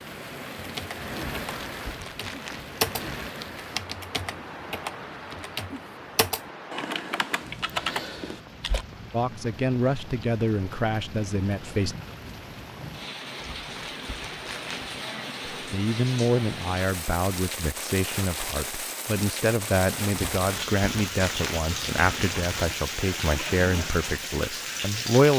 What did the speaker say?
Rocks again rushed together and crashed as they met face. Even more than Iar bowed with vexation of heart. But instead of that, may the gods grant me death at once, and after death I shall take my share in perfect bliss. And loyal